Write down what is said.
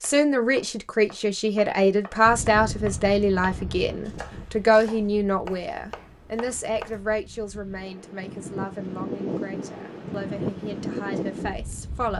Soon the wretched creature she had aided passed out of his daily life again, to go he knew not where. In this act of Rachel's remained to make his love and longing greater, over her head to hide her face, followed